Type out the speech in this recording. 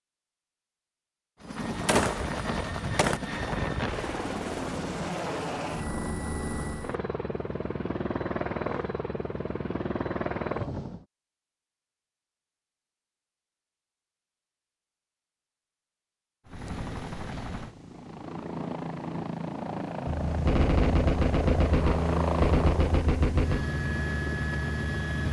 (no speech)